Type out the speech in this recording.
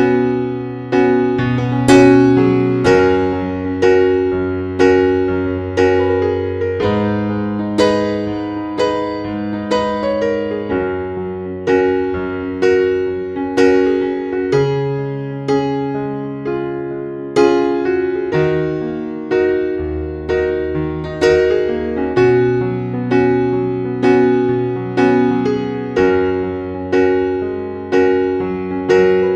(no speech)